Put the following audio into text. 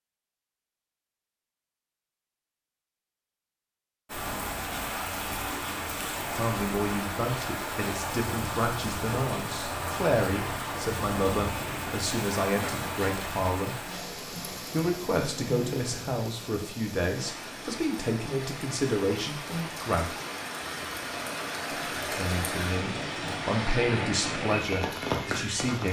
Hardly more united in its different branches than ours. Clary, said my mother, as soon as I entered the great parlour, your request to go to Miss Howe's for a few days has been taken into consideration and granted. Turning to me, on pain of displeasure, that you see him